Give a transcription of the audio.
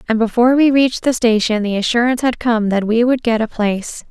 and before we reached the station the assurance had come that we would get a place.